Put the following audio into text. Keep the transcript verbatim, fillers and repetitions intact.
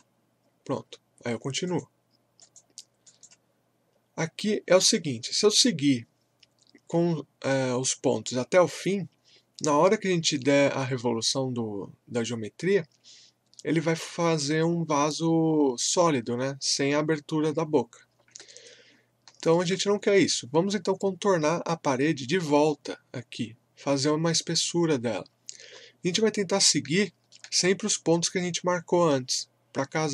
Pronto, aí eu continuo. Aqui é o seguinte, se eu seguir com é, os pontos até o fim, na hora que a gente der a revolução do, da geometria, ele vai fazer um vaso sólido, né, sem a abertura da boca. Então a gente não quer isso. Vamos então contornar a parede de volta aqui, fazer uma espessura dela. A gente vai tentar seguir sempre os pontos que a gente marcou antes, para casar.